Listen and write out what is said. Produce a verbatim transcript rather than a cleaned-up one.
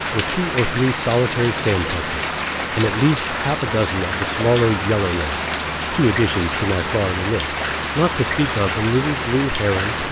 were two or three solitary sandpipers, and at least half a dozen of the smaller yellowknot, two additions to my Florida list, not to speak of the little blue heron,